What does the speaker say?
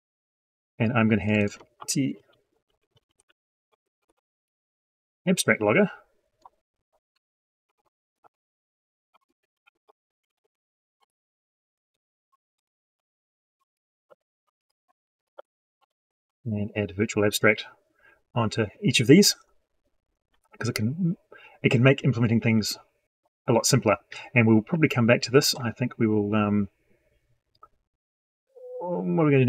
and I'm going to have T abstract logger and add virtual abstract onto each of these, because it can make implementing things a lot simpler. And we'll probably come back to this. I think we will what are we going to do